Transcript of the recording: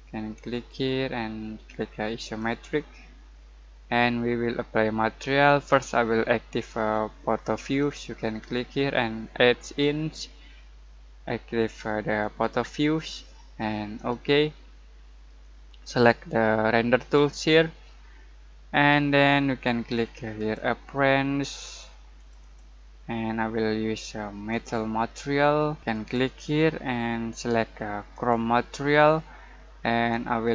Can click here and click isometric, and we will apply material. First I will active photo views. You can click here and add in, active the photo views, and OK. Select the render tools here, and then you can click here appearance, and I will use metal material. You can click here and select chrome material, and I will